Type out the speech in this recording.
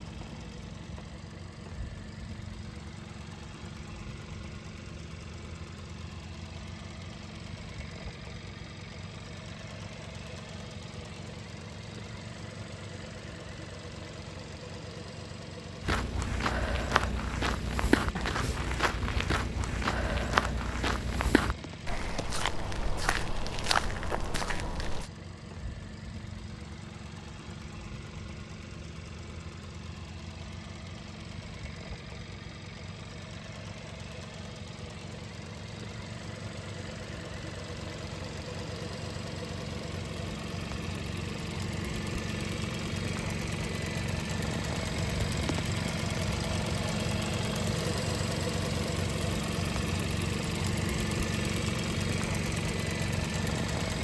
(no speech)